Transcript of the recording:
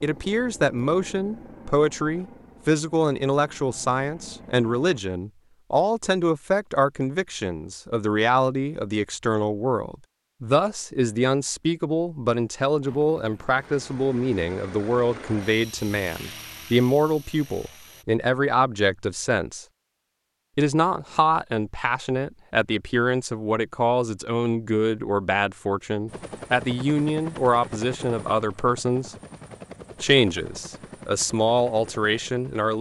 It appears that motion, poetry, physical and intellectual science, and religion all tend to affect our convictions of the reality of the external world. Thus is the unspeakable but intelligible and practicable meaning of the world conveyed to man, the immortal pupil, in every object of sense. It is not hot and passionate at the appearance of what it calls its own good or bad fortune, at the union or opposition of other persons. Changes, a small alteration in our